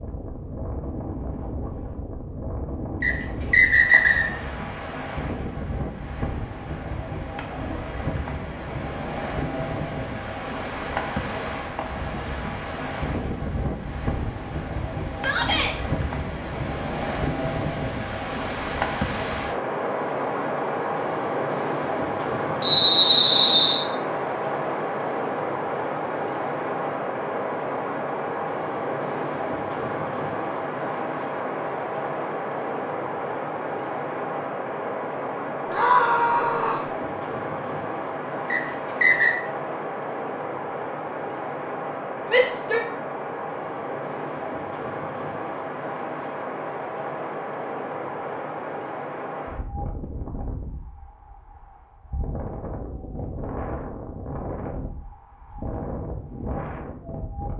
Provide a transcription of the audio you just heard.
(no speech)